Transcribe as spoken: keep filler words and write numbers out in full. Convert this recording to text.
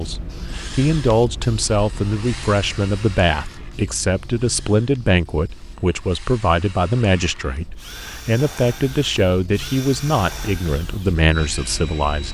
He indulged himself in the refreshment of the bath, accepted a splendid banquet, which was provided by the magistrate, and affected to show that he was not ignorant of the manners of civilized